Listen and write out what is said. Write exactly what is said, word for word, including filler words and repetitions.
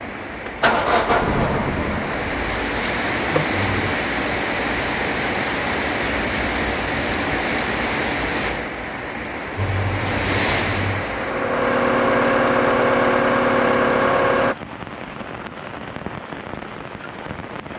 (no speech)